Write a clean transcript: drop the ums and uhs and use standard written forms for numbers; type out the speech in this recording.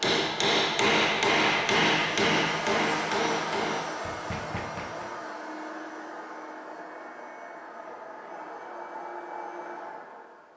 (no speech)